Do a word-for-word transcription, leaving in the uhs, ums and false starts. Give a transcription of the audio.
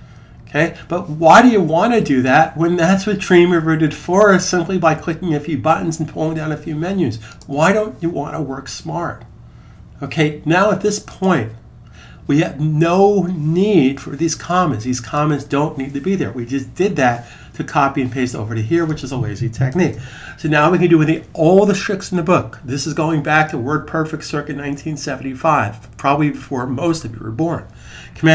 Okay, but why do you want to do that when that's what Dreamweaver did for us simply by clicking a few buttons and pulling down a few menus? Why don't you want to work smart? Okay, now at this point, we have no need for these comments. These comments don't need to be there. We just did that to copy and paste over to here, which is a lazy technique. So now we can do with the, all the tricks in the book. This is going back to WordPerfect circa nineteen seventy-five, probably before most of you were born.